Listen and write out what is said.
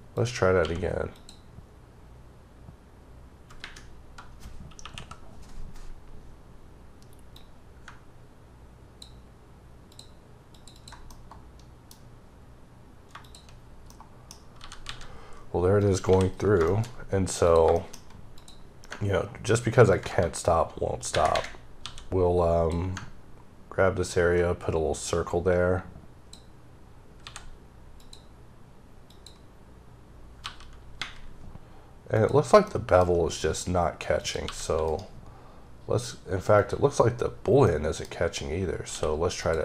Let's try that again. Well, there it is going through. And so, you know, just because I can't stop, won't stop. We'll grab this area, put a little circle there. And it looks like the bevel is just not catching. So let's, in fact, it looks like the Boolean isn't catching either. So let's try to